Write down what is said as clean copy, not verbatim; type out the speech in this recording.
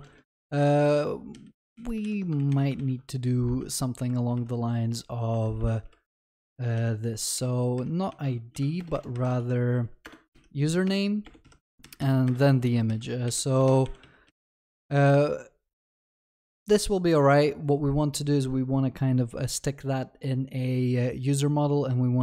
we might need to do something along the lines of this. So not ID, but rather username and then the image. This will be alright. What we want to do is we want to kind of stick that in a user model, and we want